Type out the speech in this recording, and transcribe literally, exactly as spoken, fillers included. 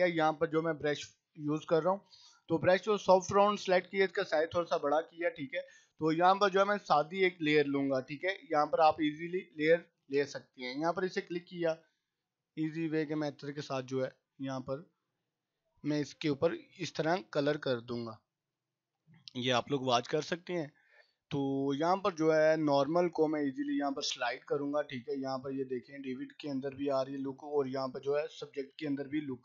यहाँ पर जो मैं ब्रश यूज कर रहा हूँ, तो ब्रश जो सॉफ्ट राउंड सेलेक्ट किया, इसका साइज थोड़ा सा बड़ा किया, ठीक है। तो यहाँ पर जो है मैं सादी एक लेयर लूंगा, ठीक है। यहाँ पर आप इजीली लेयर ले सकते हैं। यहाँ पर इसे क्लिक किया, इजी वे के मेथड के साथ जो है यहाँ पर मैं इसके ऊपर इस तरह कलर कर दूंगा, ये आप लोग वॉच कर सकते हैं। तो यहाँ पर जो है नॉर्मल को मैं इजीली यहाँ पर स्लाइड करूंगा, ठीक है। यहाँ पर ये देखें डिविड के अंदर भी आ रही है लुक, और यहाँ पर जो है सब्जेक्ट के अंदर भी लुक